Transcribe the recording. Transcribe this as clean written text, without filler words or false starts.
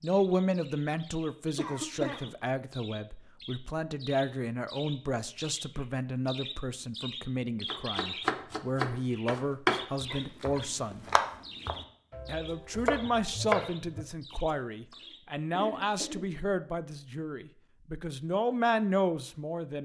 No women of the mental or physical strength of Agatha Webb would plant a dagger in her own breast just to prevent another person from committing a crime, were he lover, husband, or son. I have obtruded myself into this inquiry, and now ask to be heard by this jury, because no man knows more than